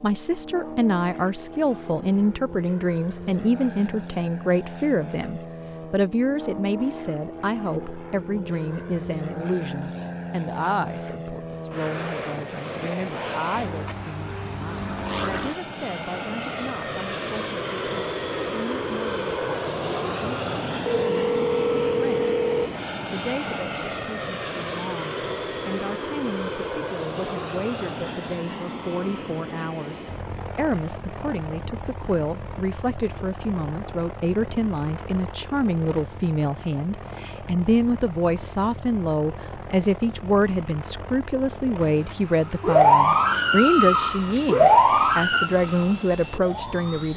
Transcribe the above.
My sister and I are skillful in interpreting dreams and even entertain great fear of them. But of yours it may be said, I hope, every dream is an illusion. And I, said Porthos, rolling his large eyes, remember, I was scheming in mine. And as we have said, Bazin did not, by his fortune, the days of expectations were long, and D'Artagnan in particular would have wagered that the days were 44 hours. Aramis accordingly took the quill, reflected for a few moments, wrote 8 or 10 lines in a charming little female hand, and then with a voice soft and low, as if each word had been scrupulously weighed, he read the following. "Dream does she mean?" asked the dragoon who had approached during the reading.